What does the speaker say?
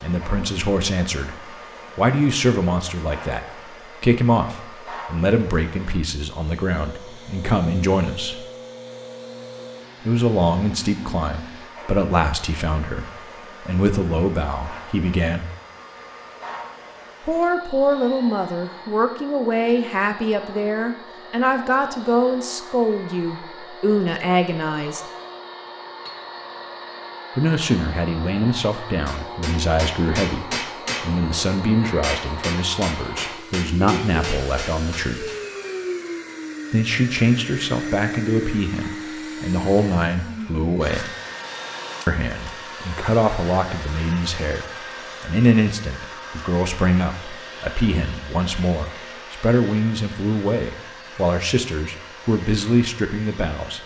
And the prince's horse answered, "Why do you serve a monster like that? Kick him off, and let him break in pieces on the ground, and come and join us." It was a long and steep climb, but at last he found her, and with a low bow he began, Poor little mother, working away happy up there, and I've got to go and scold you." Una agonized. But no sooner had he lain himself down when his eyes grew heavy, and when the sunbeams roused him from his slumbers, there was not an apple left on the tree. Then she changed herself back into a peahen, and the whole 9 flew away. Her hand, and cut off a lock of the maiden's hair, and in an instant the girl sprang up, a peahen once more, spread her wings and flew away, while her sisters, who were busily stripping the boughs,